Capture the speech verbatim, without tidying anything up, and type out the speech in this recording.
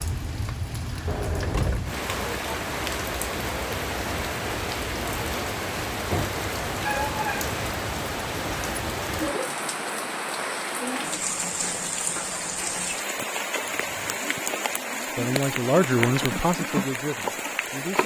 But unlike the larger ones, we're possibly driven.